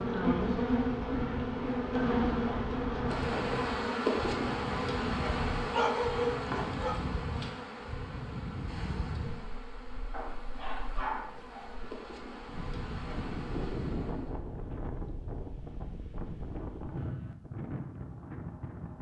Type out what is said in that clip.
(no speech)